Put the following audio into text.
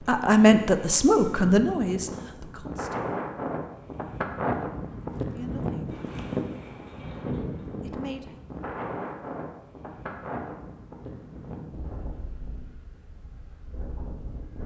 I meant that the smoke and the noise, the constant... Very annoying. It made...